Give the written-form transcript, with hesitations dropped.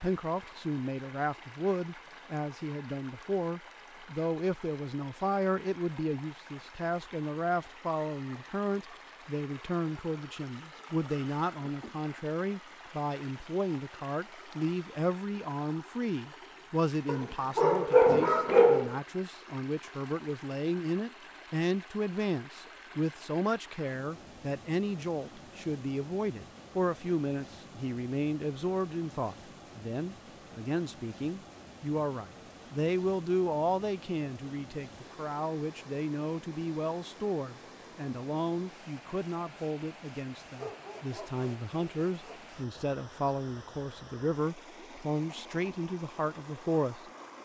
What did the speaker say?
Pencroft soon made a raft of wood, as he had done before, though if there was no fire it would be a useless task, and the raft following the current, they returned toward the Chimneys. Would they not, on the contrary, by employing the cart, leave every arm free? Was it impossible to place the mattress on which Herbert was laying in it, and to advance with so much care that any jolt should be avoided? For a few minutes he remained absorbed in thought. Then, again speaking, "You are right. They will do all they can to retake the corral, which they know to be well stored, and alone you could not hold it against them." This time the hunters, instead of following the course of the river, plunged straight into the heart of the forest.